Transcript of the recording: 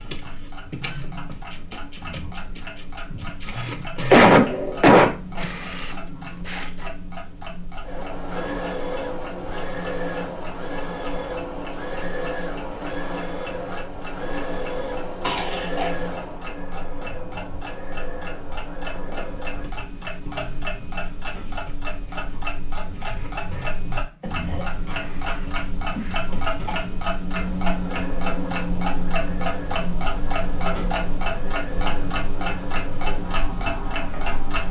(no speech)